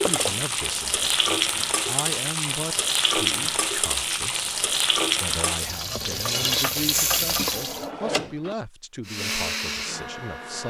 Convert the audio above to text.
speaking of discipline, I am but too cautious. Whether I have been in any degree successful must be left to the impartial decision of